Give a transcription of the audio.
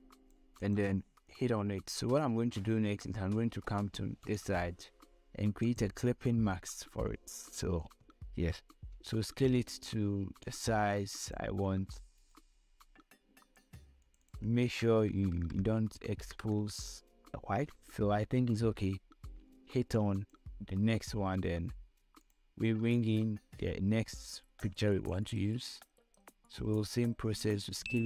and then hit on it. So what I'm going to do next is I'm going to come to this side and create a clipping mask for it. So yes, so scale it to the size I want. Make sure you don't expose the white, so I think it's okay. Hit on the next one, then we bring in the next picture we want to use. So we'll same process to scale